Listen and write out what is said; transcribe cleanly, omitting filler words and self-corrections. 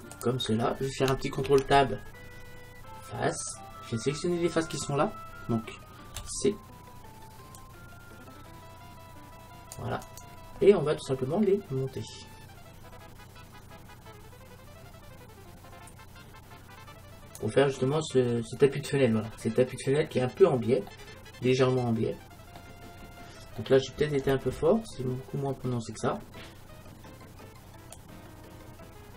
comme cela. Je vais faire un petit contrôle tab face. Je vais sélectionner les faces qui sont là. Donc C. Voilà. Et on va tout simplement les monter. Pour faire justement cet appui de fenêtre. Voilà. Cet appui de fenêtre qui est un peu en biais. Légèrement en biais. Donc là j'ai peut-être été un peu fort. C'est beaucoup moins prononcé que ça.